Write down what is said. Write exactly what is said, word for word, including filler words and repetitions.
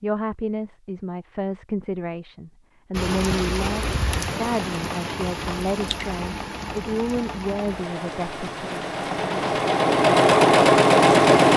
Your happiness is my first consideration, and the woman you love, sadly as she has been led astray, is a woman worthy of a better fate.